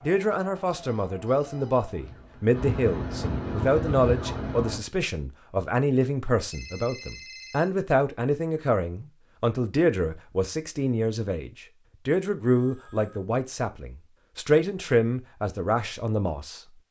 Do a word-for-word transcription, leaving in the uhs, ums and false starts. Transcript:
Deirdre and her foster mother dwelt in the bothy, mid the hills, without the knowledge or the suspicion of any living person about them, and without anything occurring until Deirdre was sixteen years of age. Deirdre grew like the white sapling, straight and trim as the rash on the moss.